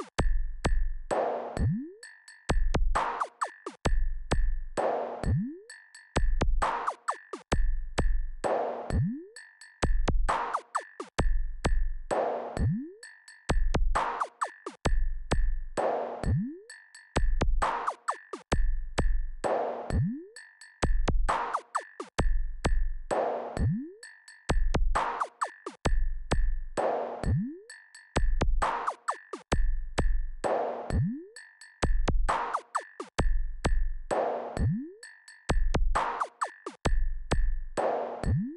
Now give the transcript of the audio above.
(no speech)